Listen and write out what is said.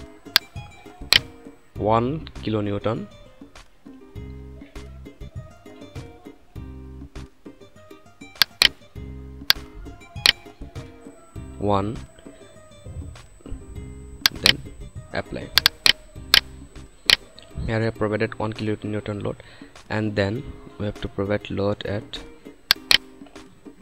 1 kilonewton. Then apply. Here I have provided 1 kilonewton load, and then we have to provide load at